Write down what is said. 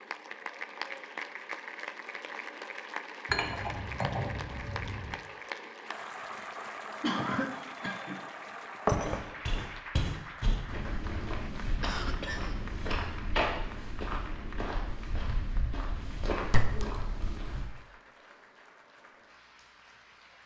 (no speech)